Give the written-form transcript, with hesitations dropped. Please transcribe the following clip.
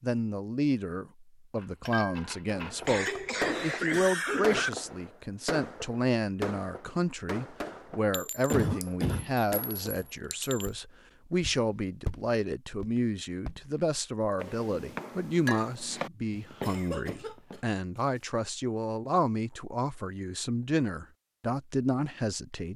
Then the leader of the clowns again spoke. If you will graciously consent to land in our country, where everything we have is at your service, we shall be delighted to amuse you to the best of our ability. But you must be hungry, and I trust you will allow me to offer you some dinner. Dot did not hesitate